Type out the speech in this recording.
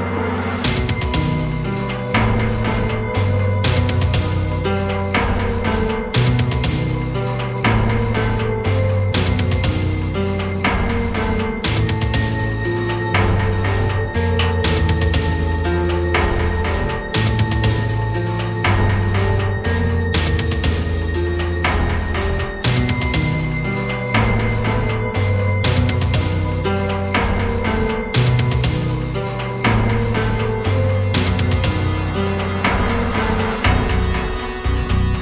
(no speech)